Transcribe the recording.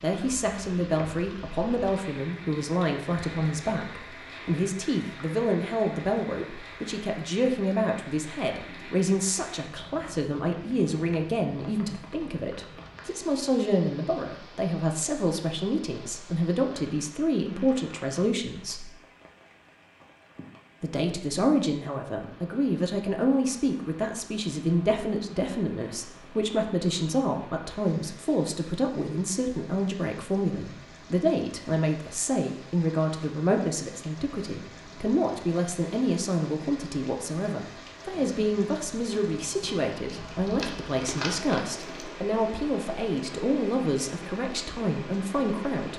There he sat in the belfry upon the belfryman, who was lying flat upon his back. In his teeth the villain held the bell rope, which he kept jerking about with his head, raising such a clatter that my ears ring again even to think of it. Since my sojourn in the borough, they have had several special meetings, and have adopted these 3 important resolutions. The date of this origin, however, I grieve that I can only speak with that species of indefinite definiteness which mathematicians are, at times, forced to put up with in certain algebraic formulae. The date, I may thus say, in regard to the remoteness of its antiquity, cannot be less than any assignable quantity whatsoever. Theirs being thus miserably situated, I left the place in disgust, and now appeal for aid to all lovers of correct time and fine crowd.